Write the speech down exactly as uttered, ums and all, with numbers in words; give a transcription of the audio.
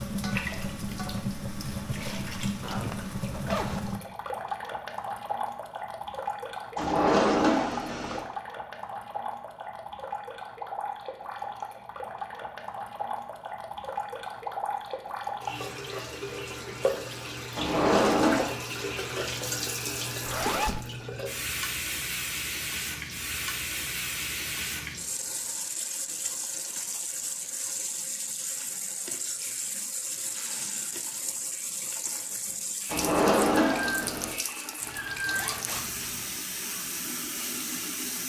(no speech)